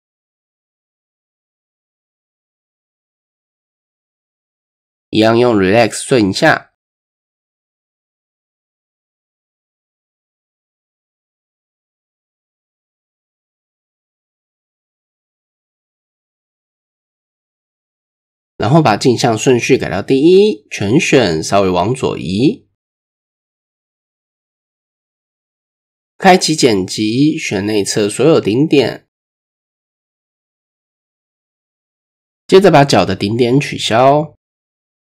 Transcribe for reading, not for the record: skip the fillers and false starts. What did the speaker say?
一样用 relax 顺一下。然后把镜像顺序改到第一，全选，稍微往左移。开启剪辑，选内侧所有顶点。接着把角的顶点取消。